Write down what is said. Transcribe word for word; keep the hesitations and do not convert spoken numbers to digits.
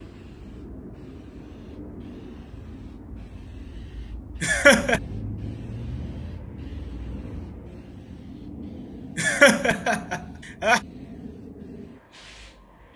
(no speech)